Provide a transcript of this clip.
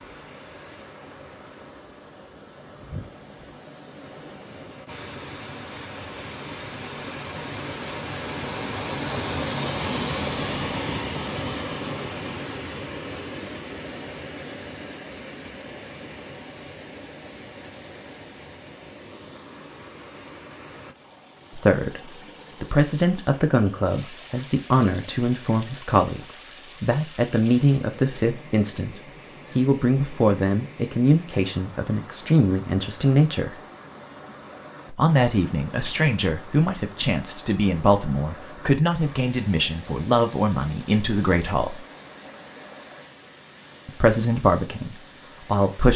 Third, the president of the Gun Club has the honor to inform his colleagues that at the meeting of the 5th instant, he will bring before them a communication of an extremely interesting nature. On that evening, a stranger who might have chanced to be in Baltimore could not have gained admission for love or money into the Great Hall. President Barbicane, while pushing